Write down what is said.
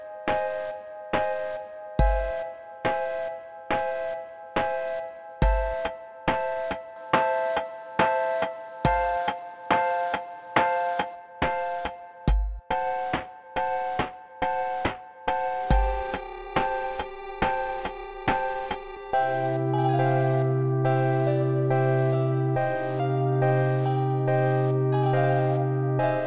(no speech)